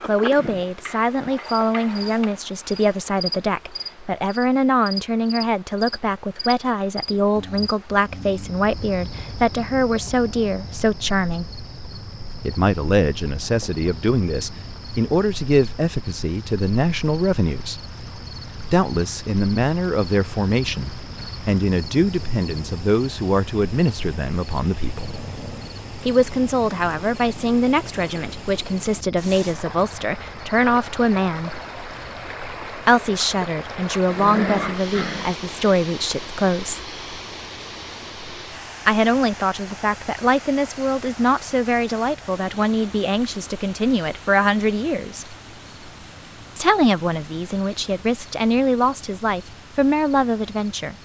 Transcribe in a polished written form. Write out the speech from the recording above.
Chloe obeyed, silently following her young mistress to the other side of the deck, but ever and anon turning her head to look back with wet eyes at the old wrinkled black face and white beard that to her were so dear, so charming. It might allege a necessity of doing this in order to give efficacy to the national revenues. Doubtless in the manner of their formation, and in a due dependence of those who are to administer them upon the people. He was consoled, however, by seeing the next regiment, which consisted of natives of Ulster, turn off to a man. Elsie shuddered and drew a long breath of relief as the story reached its close. I had only thought of the fact that life in this world is not so very delightful that one need be anxious to continue it for 100 years. Telling of one of these in which he had risked and nearly lost his life from mere love of adventure,